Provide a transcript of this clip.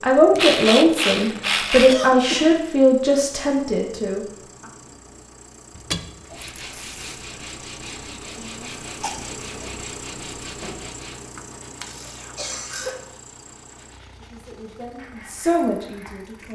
I won't get lonesome, but I should feel just tempted to. Because it would then be so much easier to